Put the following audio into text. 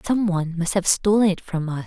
Someone must have stolen it from us.